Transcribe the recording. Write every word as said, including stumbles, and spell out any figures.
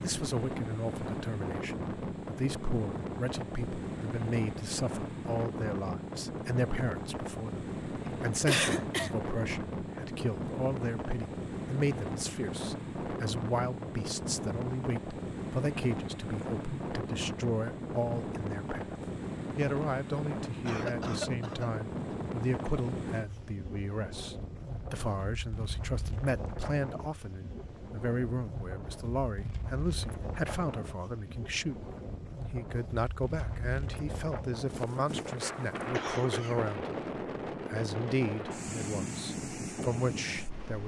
This was a wicked and awful determination, but these poor, wretched people had been made to suffer all their lives, and their parents before them, and centuries of oppression had killed all their pity, and made them as fierce as wild beasts that only wait for their cages to be opened to destroy all in their path. He had arrived only to hear at the same time of the acquittal and the rearrest. Defarge and those he trusted met and planned often in the very room where Mister Lorry and Lucy had found her father making shoe. He could not go back, and he felt as if a monstrous net were closing around him, as indeed it was, from which there